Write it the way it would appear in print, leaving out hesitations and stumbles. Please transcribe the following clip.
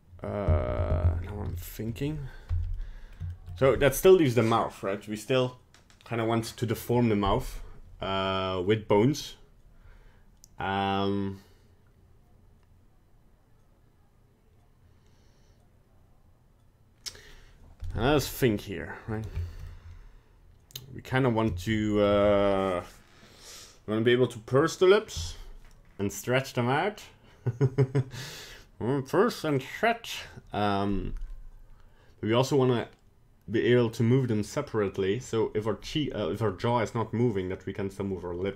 Now I'm thinking. So that still leaves the mouth, right? We still kind of want to deform the mouth with bones. And let's think here, right? We kind of want to be able to purse the lips and stretch them out. Purse and stretch. But we also want to be able to move them separately. So if our jaw is not moving, that we can still move our lip.